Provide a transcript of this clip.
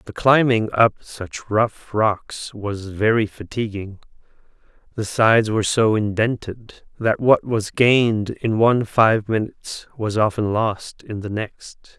The climbing up such rough rocks was very fatiguing. The sides were so indented that what was gained in 1 5 minutes was often lost in the next.